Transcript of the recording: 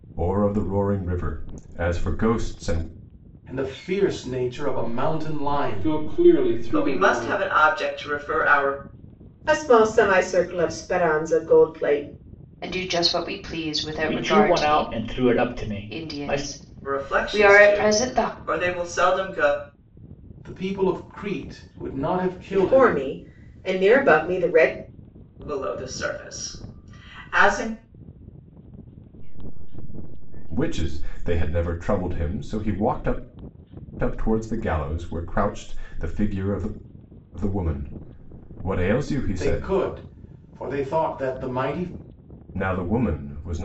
or of the roaring river. As for ghosts and the fierce nature of a mountain lion, go clearly through. But we must have an object to refer our... A small semicircle of speranza gold plate. And do just what we please without regard to... He drew one out and threw it up to me. Indians. We are at present the... Or they will seldom go. The people of Crete would not have killed before me, and near above me the red... Below the surface. As in... Witches, they had never troubled him, so he walked up towards the gallows where crouched the figure of the woman. What ails you, he said. They could, for they thought that the mighty... Now the woman was